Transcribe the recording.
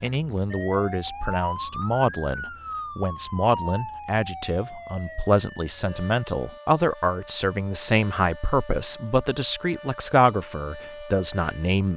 In England, the word is pronounced maudlin, whence maudlin, adjective, unpleasantly sentimental. Other arts serving the same high purpose, but the discreet lexicographer does not name